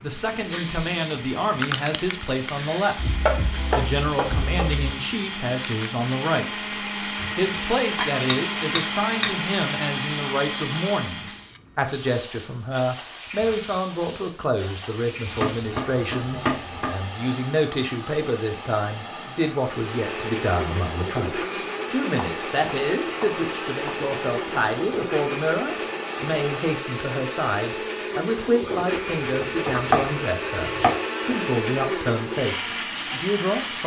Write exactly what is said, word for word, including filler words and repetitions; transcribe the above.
The second in command of the army has his place on the left. The general commanding-in-chief has his on the right. His place, that is, is assigned to him as in the rites of mourning. At a gesture from her, Melisande brought to a close the rhythmical ministrations, and, using no tissue paper this time, did what was yet to be done among the troops. Two minutes, that is, in which to make yourself tidy before the mirror. May hastened to her side, and with whip-like fingers began to undress her. He pulled the upturned face. Dewdrop